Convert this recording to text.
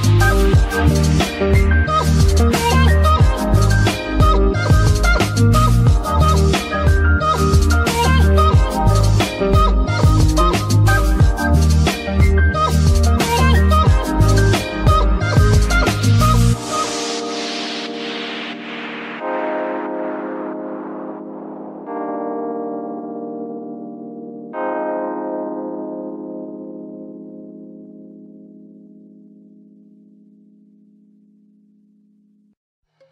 (no speech)